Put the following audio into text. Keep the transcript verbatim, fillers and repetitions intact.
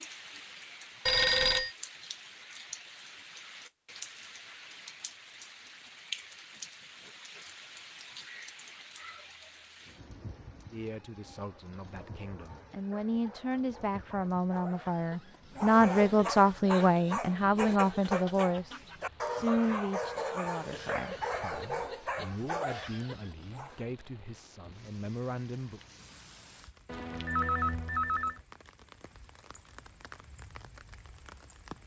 heir to the sultan of that kingdom. And when he had turned his back for a moment on the fire, Nod wriggled softly away, and hobbling off into the forest, soon reached the waterside. Nur ad-Din Ali gave to his son a memorandum book.